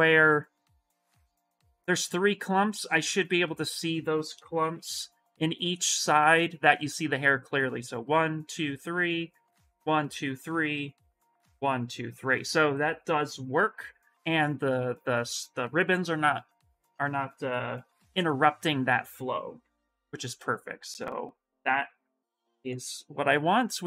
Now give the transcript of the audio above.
where there's 3 clumps. I should be able to see those clumps in each side that you see the hair clearly. So 1, 2, 3, 1, 2, 3, 1, 2, 3. So that does work, and the ribbons are not interrupting that flow, which is perfect. So that is what I want.